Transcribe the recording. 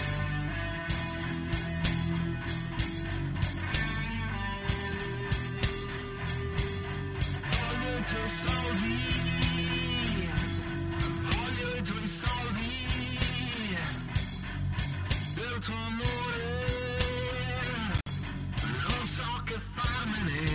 (no speech)